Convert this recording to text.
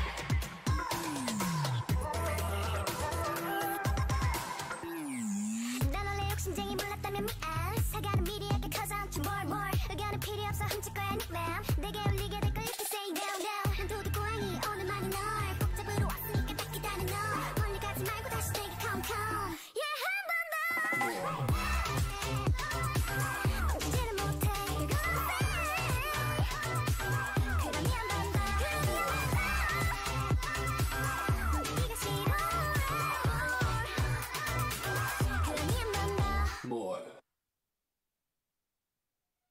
난 원래 욕심쟁이 몰랐다면 미안. 사과는 미리 할게 cause I'm too more. 의견은 필요 없어 훔칠 거야 nickname. 내게 울리게 될 걸 이렇게 say no. 난 도둑고양이 오늘만이 널 꼭 잡으러 왔으니까 딱 기다려 너. 멀리 가지 말고 다시 내게 come. Yeah, 한 번 더. More.